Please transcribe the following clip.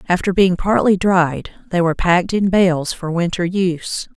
After being partly dried, they were packed in bales for winter use.